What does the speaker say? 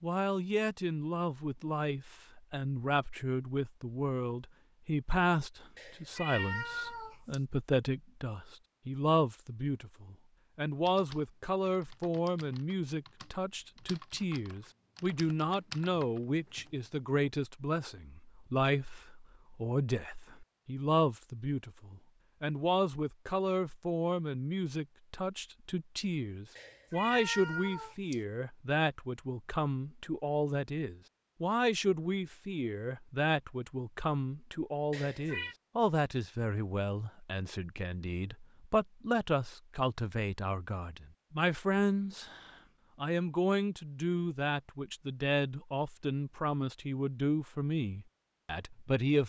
While yet in love with life and raptured with the world, he passed to silence and pathetic dust. He loved the beautiful, and was with color, form, and music touched to tears. We do not know which is the greatest blessing, life or death. He loved the beautiful, and was with color, form, and music touched to tears. Why should we fear that which will come to all that is? Why should we fear that which will come to all that is? All that is very well, answered Candide, but let us cultivate our garden. My friends, I am going to do that which the dead often promised he would do for me. But he